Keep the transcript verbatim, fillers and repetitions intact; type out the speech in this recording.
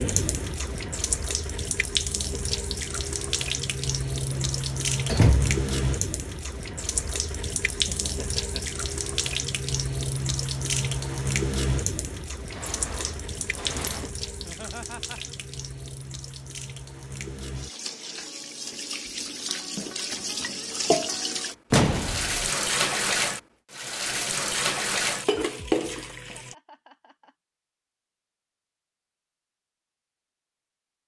(no speech)